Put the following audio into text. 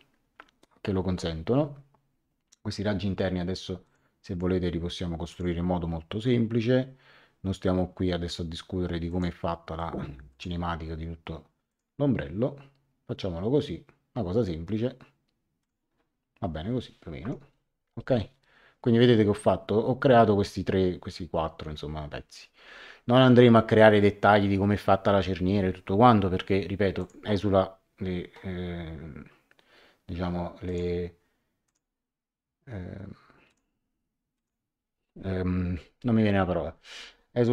che lo consentono. Questi raggi interni adesso, se volete, li possiamo costruire in modo molto semplice. Non stiamo qui adesso a discutere di come è fatta la cinematica di tutto l'ombrello. Facciamolo così, una cosa semplice. Va bene così, più o meno. Ok? Quindi vedete che ho creato questi 4, insomma, pezzi. Non andremo a creare i dettagli di come è fatta la cerniera e tutto quanto, perché, ripeto, esula diciamo, non mi viene la parola.